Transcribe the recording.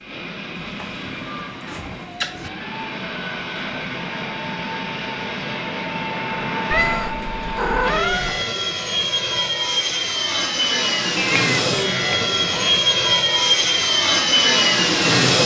(no speech)